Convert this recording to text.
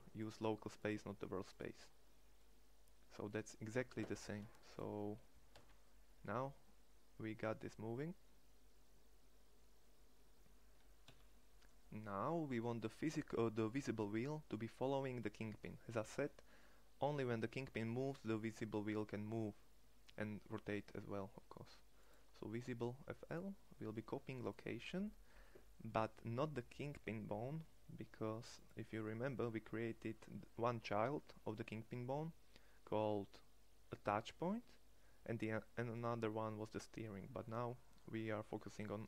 use local space, not the world space. So that's exactly the same. So now we got this moving. Now we want the visible wheel to be following the kingpin. As I said, only when the kingpin moves, the visible wheel can move and rotate as well, of course. So visible FL will be copying location, but not the kingpin bone, because if you remember, we created one child of the kingpin bone called a touch point, and another one was the steering. But now we are focusing on